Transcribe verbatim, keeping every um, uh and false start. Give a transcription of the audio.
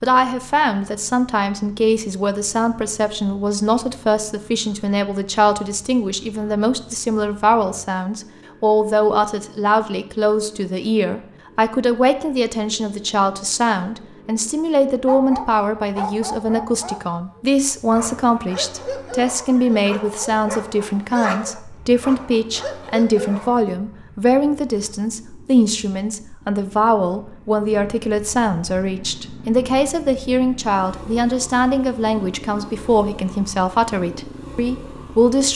But I have found that sometimes in cases where the sound perception was not at first sufficient to enable the child to distinguish even the most dissimilar vowel sounds, although uttered loudly close to the ear, I could awaken the attention of the child to sound and stimulate the dormant power by the use of an acousticon. This once accomplished, tests can be made with sounds of different kinds, different pitch and different volume, varying the distance, the instruments, and the vowel when the articulate sounds are reached. In the case of the hearing child, the understanding of language comes before he can himself utter it. We will destroy